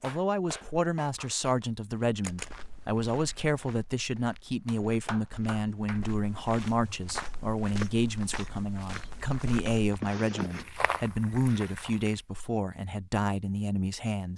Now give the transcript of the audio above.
Although I was quartermaster sergeant of the regiment, I was always careful that this should not keep me away from the command when enduring hard marches or when engagements were coming on. Company A of my regiment had been wounded a few days before and had died in the enemy's hands.